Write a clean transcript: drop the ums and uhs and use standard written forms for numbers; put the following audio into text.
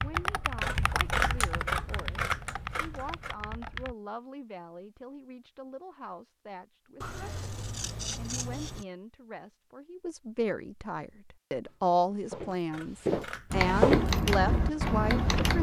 When he got quite clear of the forest, he walked on through a lovely valley till he reached a little house thatched with rushes, and he went in to rest, for he was very tired. He did all his plans, and left his wife, the